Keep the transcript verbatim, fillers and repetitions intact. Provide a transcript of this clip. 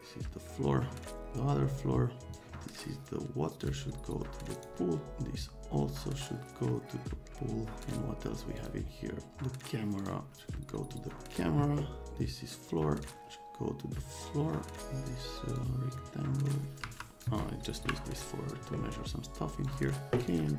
This is the floor, the other floor. This is the water should go to the pool. This also should go to the pool. And what else we have in here? The camera should go to the camera. This is floor, should go to the floor. This uh, rectangle. Oh, I just used this for to measure some stuff in here. Okay, and